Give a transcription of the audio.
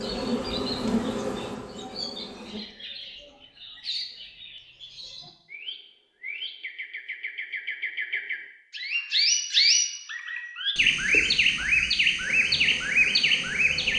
(no speech)